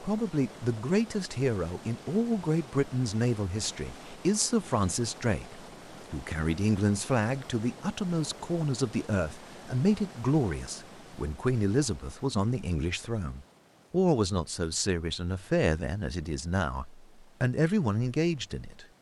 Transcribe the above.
Probably the greatest hero in all Great Britain's naval history is Sir Francis Drake, who carried England's flag to the uttermost corners of the earth and made it glorious when Queen Elizabeth was on the English throne. War was not so serious an affair then as it is now, and everyone engaged in it,